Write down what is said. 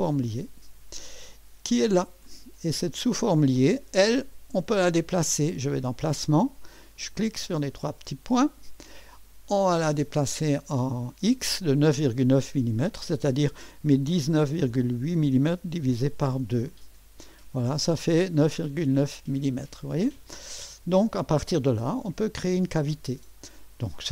sous-forme liée qui est là. Et cette sous-forme liée, elle, on peut la déplacer. Je vais dans Placement, je clique sur les 3 petits points. On va la déplacer en X de 9,9 mm, c'est-à-dire mes 19,8 mm divisé par 2. Voilà, ça fait 9,9 mm, vous voyez. Donc, à partir de là, on peut créer une cavité. Donc,